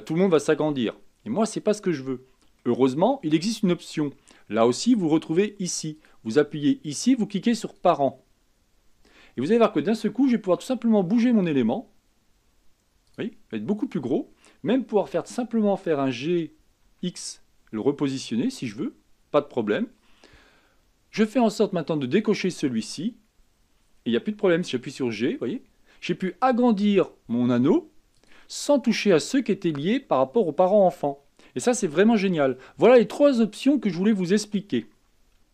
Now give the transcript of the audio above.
tout le monde va s'agrandir. Et moi, c'est pas ce que je veux. Heureusement, il existe une option. Là aussi, vous retrouvez ici. Vous appuyez ici, vous cliquez sur Parents. Et vous allez voir que d'un seul coup, je vais pouvoir tout simplement bouger mon élément. Oui, il va être beaucoup plus gros. Même pouvoir simplement faire un GX, le repositionner si je veux. Pas de problème. Je fais en sorte maintenant de décocher celui-ci. Et il n'y a plus de problème si j'appuie sur G, vous voyez. J'ai pu agrandir mon anneau sans toucher à ceux qui étaient liés par rapport aux parents-enfants. Et ça, c'est vraiment génial. Voilà les 3 options que je voulais vous expliquer.